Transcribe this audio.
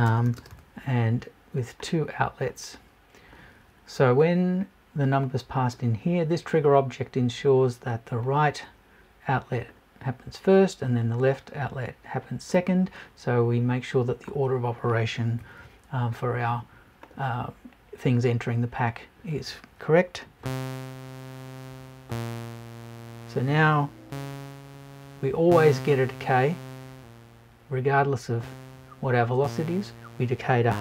and with 2 outlets. So when the numbers passed in here, this trigger object ensures that the right outlet happens first and then the left outlet happens second, so we make sure that the order of operation for our things entering the pack is correct. So now we always get a decay regardless of what our velocity is. We decay to